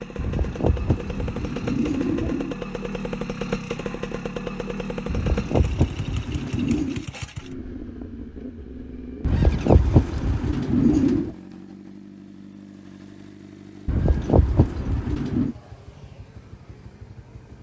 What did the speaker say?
(no speech)